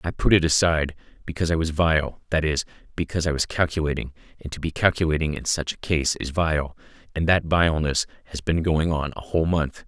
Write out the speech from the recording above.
I put it aside because I was vile, that is, because I was calculating, and to be calculating in such a case is vile, and that vileness has been going on a whole month.